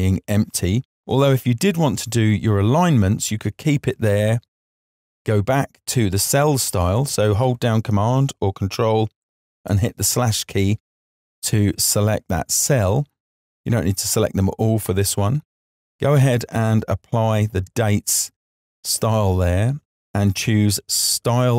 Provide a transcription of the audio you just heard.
being empty. Although if you did want to do your alignments, you could keep it there, go back to the cell style. So hold down Command or Control and hit the / key to select that cell. You don't need to select them all for this one. Go ahead and apply the dates style there and choose Style